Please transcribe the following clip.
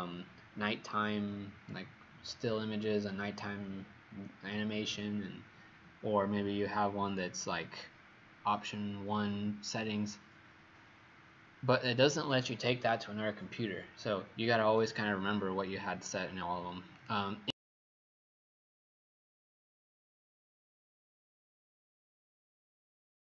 nighttime, like still images and nighttime animation, or maybe you have one that's like option 1 settings, but it doesn't let you take that to another computer. So you got to always kind of remember what you had set in all of them.